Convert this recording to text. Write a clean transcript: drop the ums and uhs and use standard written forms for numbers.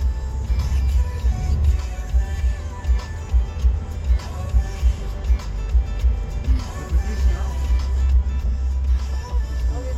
(no speech)